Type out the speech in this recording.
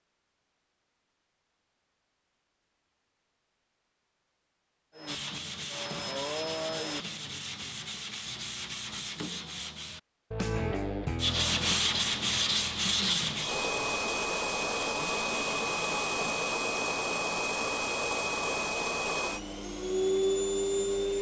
(no speech)